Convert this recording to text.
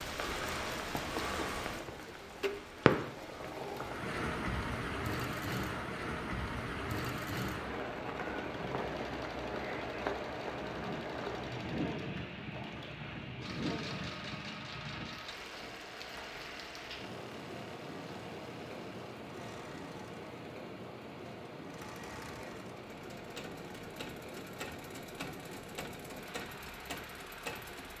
(no speech)